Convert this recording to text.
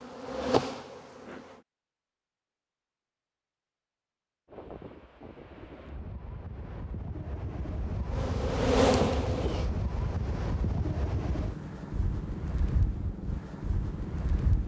(no speech)